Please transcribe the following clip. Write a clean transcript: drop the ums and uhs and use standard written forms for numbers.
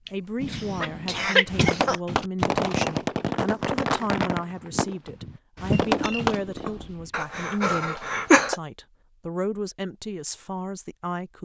A brief wire had contained the welcome invitation, and up to the time when I had received it, I had been unaware that Hilton was back in England. At sight, the road was empty as far as the eye could